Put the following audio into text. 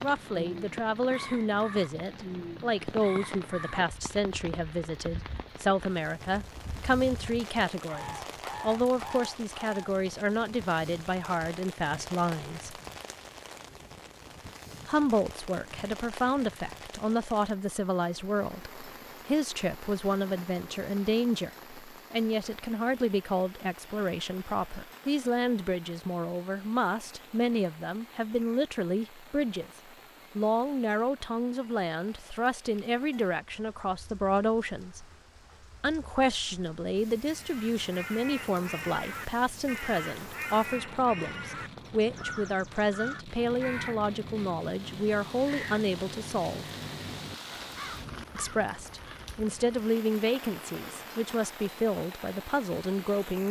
Roughly, the travelers who now visit, like those who for the past century have visited South America, come in 3 categories, although of course these categories are not divided by hard and fast lines. Humboldt's work had a profound effect on the thought of the civilized world. His trip was one of adventure and danger, and yet it can hardly be called exploration proper. These land bridges, moreover, must, many of them, have been literally bridges. Long, narrow tongues of land thrust in every direction across the broad oceans. Unquestionably, the distribution of many forms of life, past and present, offers problems, which, with our present paleontological knowledge, we are wholly unable to solve. Expressed, instead of leaving vacancies, which must be filled by the puzzled and groping